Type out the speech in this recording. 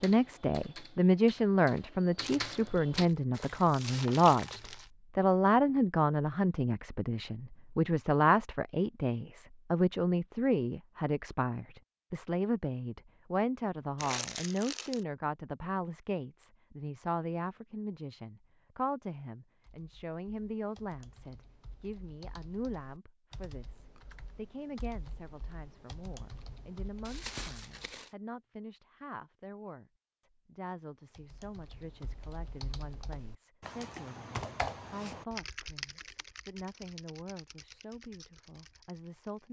The next day the magician learnt from the chief superintendent of the khan where he lodged that Aladdin had gone on a hunting expedition, which was to last for 8 days, of which only 3 had expired. The slave obeyed, went out of the hall, and no sooner got to the palace gates than he saw the African magician, called to him, and showing him the old lamp, said, "Give me a new lamp for this." They came again several times for more, and in a month's time had not finished half their work. Dazzled to see so much riches collected in one place, said to Aladdin, "I thought, Prince, that nothing in the world was so beautiful as the Sultan